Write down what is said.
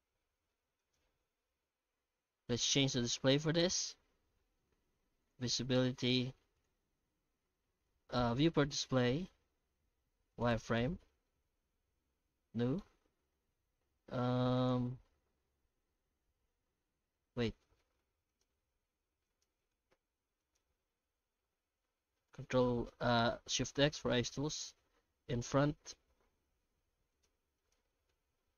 Let's change the display for this. Visibility, viewport display, wireframe, new. Wait. Control Shift X for ice tools. In front.